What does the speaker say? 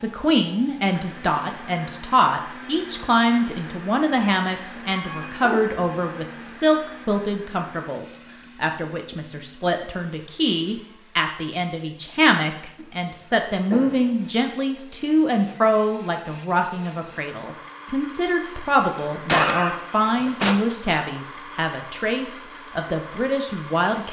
The Queen and Dot and Tot each climbed into one of the hammocks and were covered over with silk quilted comfortables, after which Mr. Split turned a key at the end of each hammock and set them moving gently to and fro like the rocking of a cradle. Considered probable that our fine English tabbies have a trace of the British wildcat